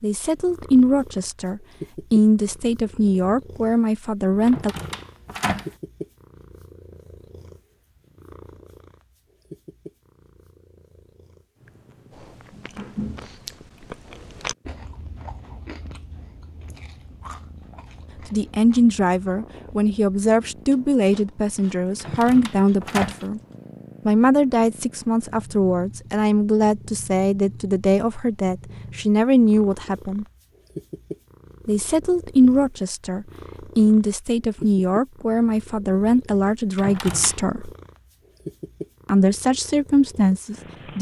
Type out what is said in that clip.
They settled in Rochester, in the state of New York, where my father rented. The engine driver when he observed two belated passengers hurrying down the platform. My mother died 6 months afterwards, and I am glad to say that to the day of her death, she never knew what happened. They settled in Rochester, in the state of New York, where my father ran a large dry goods store. Under such circumstances,